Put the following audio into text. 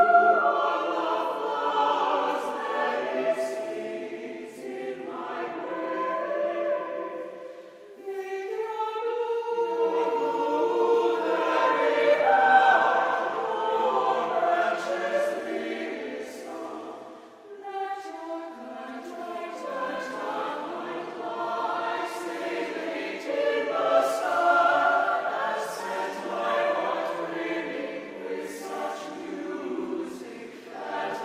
(no speech)